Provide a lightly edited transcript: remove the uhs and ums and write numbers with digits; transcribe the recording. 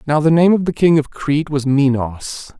Now the name of the king of Crete was Minos.